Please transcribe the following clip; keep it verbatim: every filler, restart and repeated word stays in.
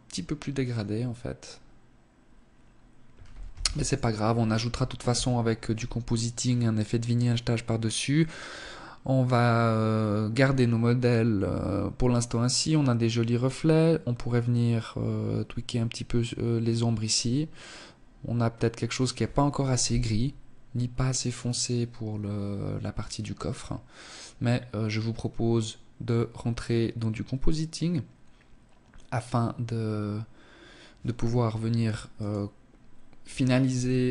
petit peu plus dégradé en fait. Mais c'est pas grave, on ajoutera de toute façon avec du compositing un effet de vignettage par-dessus. On va euh, garder nos modèles euh, pour l'instant ainsi, on a des jolis reflets, on pourrait venir euh, tweaker un petit peu euh, les ombres ici. On a peut-être quelque chose qui n'est pas encore assez gris, ni pas assez foncé pour le, la partie du coffre. Mais euh, je vous propose de rentrer dans du compositing afin de, de pouvoir venir euh, finaliser